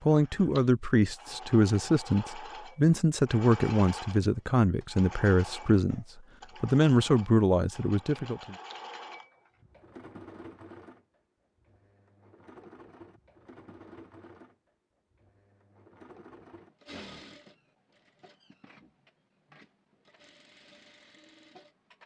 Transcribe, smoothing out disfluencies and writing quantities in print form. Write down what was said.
Calling 2 other priests to his assistance, Vincent set to work at once to visit the convicts in the Paris prisons, but the men were so brutalized that it was difficult to...